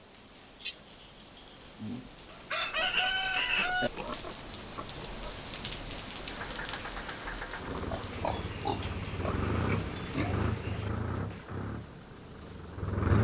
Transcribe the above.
(no speech)